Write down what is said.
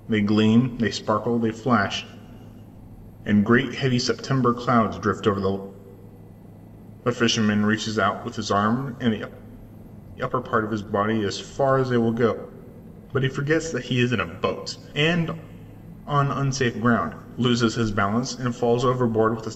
They gleam, they sparkle, they flash, and great heavy September clouds drift over the... The fisherman reaches out with his arm and the upper part of his body as far as they will go, but he forgets that he is in a boat, and on unsafe ground, loses his balance and falls overboard with a